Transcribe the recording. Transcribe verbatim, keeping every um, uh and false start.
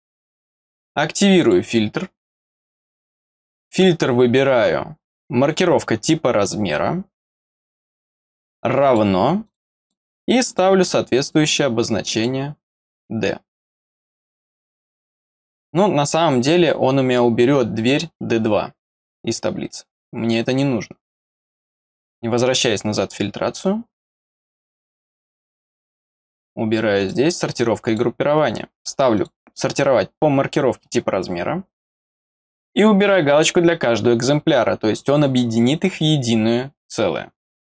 Активирую фильтр. Фильтр выбираю. Маркировка типа размера. Равно. И ставлю соответствующее обозначение D. Ну, на самом деле он у меня уберет дверь ди два из таблицы. Мне это не нужно. Возвращаясь назад в фильтрацию. Убираю здесь сортировка и группирование. Ставлю сортировать по маркировке типа размера. И убираю галочку для каждого экземпляра, то есть он объединит их в единое целое.